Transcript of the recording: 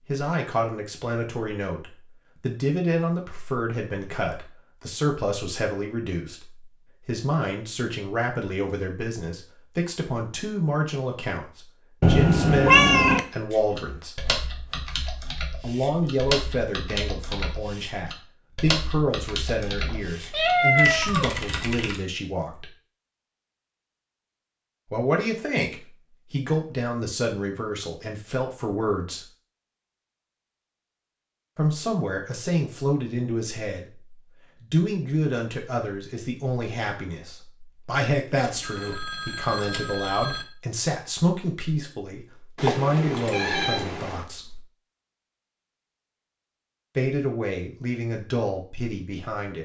His eye caught an explanatory note. The dividend on the preferred had been cut, the surplus was heavily reduced. His mind, searching rapidly over their business, fixed upon two marginal accounts, Jim Smith's and Waldron's. A long yellow feather dangled from her orange hat, big pearls were set in her ears, and her shoe buckles glittered as she walked. "Well, what do you think?" He gulped down the sudden reversal and felt for words. From somewhere a saying floated into his head. Doing good unto others is the only happiness. "By heck, that's true," he commented aloud, and sat smoking peacefully, his mind aglow with pleasant thoughts. Faded away, leaving a dull pity behind it.